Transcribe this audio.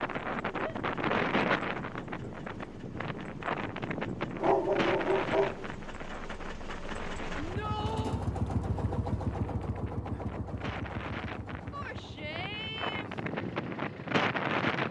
(no speech)